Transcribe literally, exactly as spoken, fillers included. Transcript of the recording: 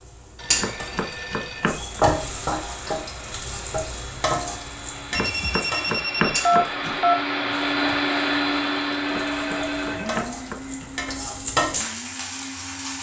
(no speech)